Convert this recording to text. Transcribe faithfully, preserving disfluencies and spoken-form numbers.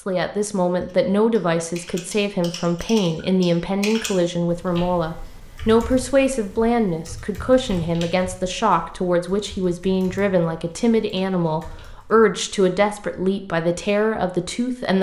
at this moment that no devices could save him from pain in the impending collision with Romola. No persuasive blandness could cushion him against the shock towards which he was being driven like a timid animal urged to a desperate leap by the terror of the tooth and the